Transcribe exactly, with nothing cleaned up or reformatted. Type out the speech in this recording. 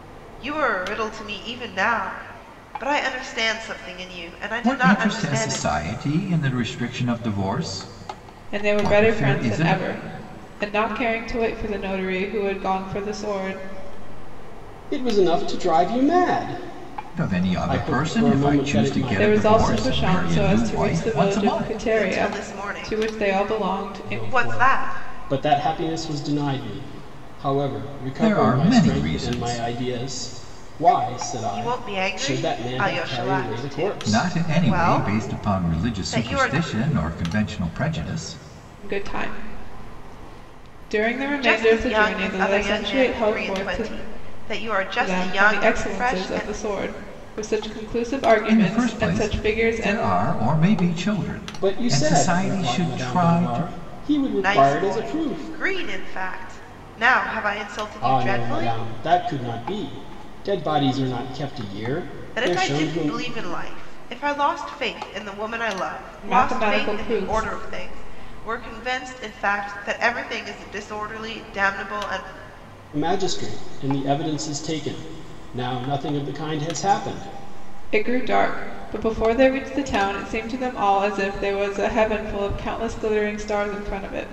You are a riddle to me even now, but I understand something in you, and I do what not understand it. What interest has society in the restriction of divorce? And they were what better friends than ever, and not caring to wait for the notary who had gone for the sword. It was enough to drive you mad. Of any other person, if I choose to get there a divorce, there was also Prashant so as to reach the village of Kateria, to which they all belonged. In What's that? But that happiness was denied me. However, recovering my strength and my ideas, why, said I, you won't be angry? Should that man have carried away the corpse? Not in any well, way based upon religious superstition or conventional prejudice. Good time. During the remainder of the journey, the licentiate held forth to that you are just them young the excellences of the sword, with such conclusive arguments place, and such figures there and are or may be children, but you and said society should try to... He would require nice it as a proof. Greed, in fact. Now, have I insulted you ah, dreadfully? No, madame, that could not be. Dead bodies are not kept a year. That if I didn't to... believe in life, if I lost faith in the woman I love, lost faith in the order of things, were convinced, in fact, that everything is disorderly, damnable, and... The magistrate, and the evidence is taken. Now nothing of the kind has happened. It grew dark, but before they reached the town, it seemed to them all as if there was a heaven full of countless glittering stars in front of it.